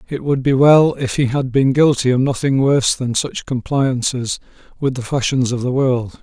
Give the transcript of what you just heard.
It would be well if he had been guilty of nothing worse than such compliances with the fashions of the world.